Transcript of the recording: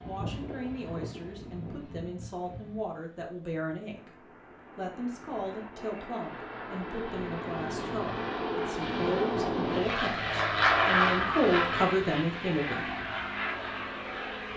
Wash and drain the oysters and put them in salt and water that will bear an egg. Let them scald till plump and put them in a glass jar with some cloves and whole peppers, and when cold, cover them with vinegar.